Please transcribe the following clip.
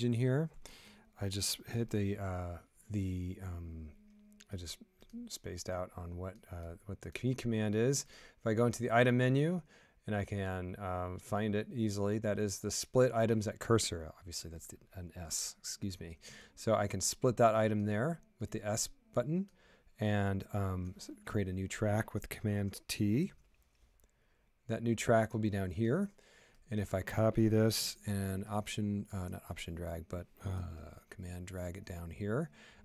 in here. I just hit I just spaced out on what the key command is. If I go into the item menu and I can find it easily, that is the split items at cursor. Obviously that's an S, excuse me. So I can split that item there with the S button and create a new track with Command T. That new track will be down here. And if I copy this and not option drag, but command drag it down here,